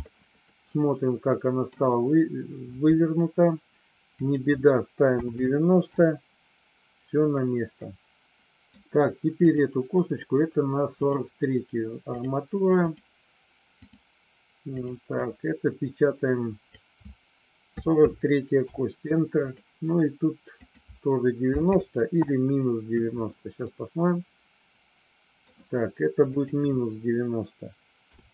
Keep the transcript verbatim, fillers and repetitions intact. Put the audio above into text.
Смотрим, как она стала вы, вывернута. Не беда, ставим девяносто. Все на место. Так, теперь эту косточку, это на сорок третью арматура. Так, это печатаем сорок третья кость, Enter. Ну и тут тоже девяносто или минус девяносто. Сейчас посмотрим. Так, это будет минус девяносто.